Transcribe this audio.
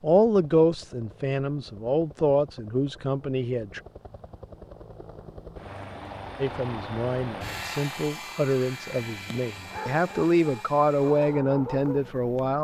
all the ghosts and phantoms of old thoughts in whose company he had from his mind at the simple utterance of his name. You have to leave a cart or wagon untended for a while.